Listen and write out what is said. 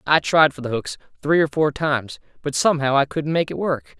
I tried for the hooks 3 or 4 times, but somehow I couldn't make it work.